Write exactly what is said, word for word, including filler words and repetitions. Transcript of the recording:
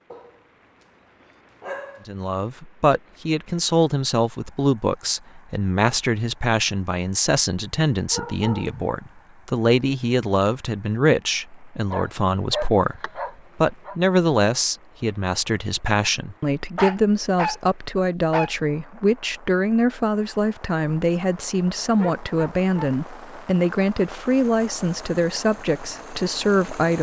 in love, but he had consoled himself with blue books, and mastered his passion by incessant attendance at the India Board. The lady he had loved had been rich, and Lord Fawn was poor. But nevertheless, he had mastered his passion. To give themselves up to idolatry, which, during their father's lifetime, they had seemed somewhat to abandon, and they granted free license to their subjects to serve idols.